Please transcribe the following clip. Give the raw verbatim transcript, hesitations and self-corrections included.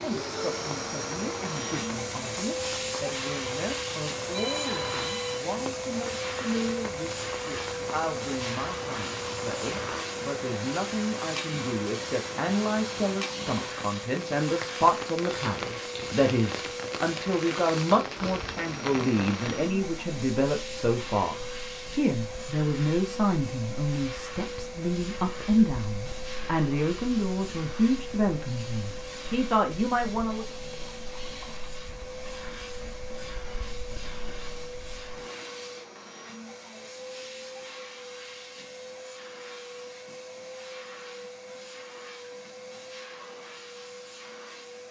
Vamos stop recording and give me a compliment that will let us all see why so much familiar with it. I'll do my finest to play, but there's nothing I can do except analyze Stella's stomach contents and the spots on the towel. That is, until we've got a much more tangible lead than any which have developed so far. Here, there was no sign of him, only steps leading up and down, and the open door to a huge welcome room. He thought you might want to look...